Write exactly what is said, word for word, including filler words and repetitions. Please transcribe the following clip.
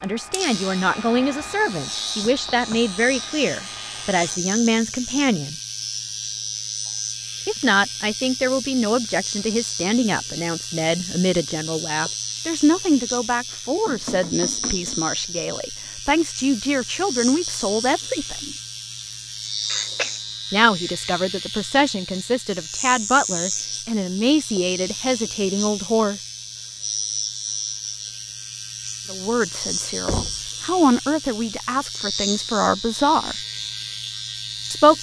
Understand, you are not going as a servant. He wished that made very clear, but as the young man's companion. If not, I think there will be no objection to his standing up, announced Ned, amid a general laugh. There's nothing to go back for, said Miss Peasemarsh gaily. Thanks to you dear children, we've sold everything. Now he discovered that the procession consisted of Tad Butler and an emaciated, hesitating old horse. The word, said Cyril. How on earth are we to ask for things for our bazaar? Spoke